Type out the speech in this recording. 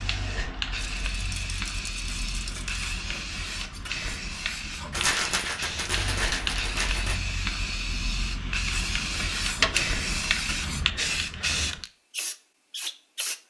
(no speech)